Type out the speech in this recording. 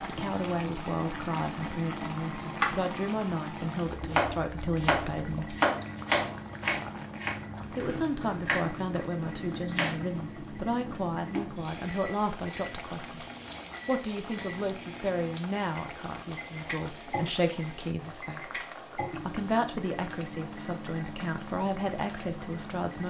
cowered away with wild cries and fears for Milton, but I drew my knife and held it to his throat until he obeyed me. It was some time before I found out where my two gentlemen were living, but I inquired and inquired until at last I dropped across them. "What do you think of Lucy's burying now?" I cried, lifting the door and shaking the key in his face. I can vouch for the accuracy of the subjoined account, for I have had access to Lestrade's